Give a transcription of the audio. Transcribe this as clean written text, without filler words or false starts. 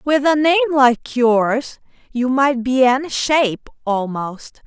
With a name like yours, you might be any shape almost.